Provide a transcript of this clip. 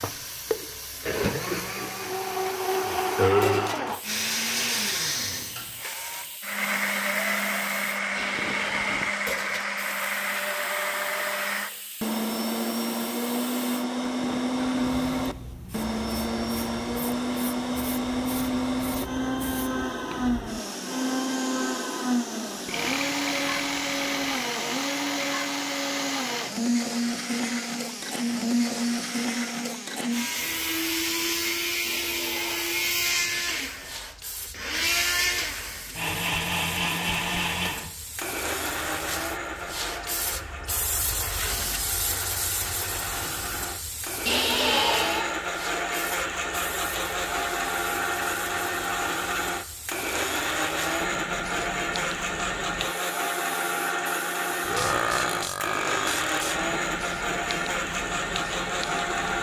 (no speech)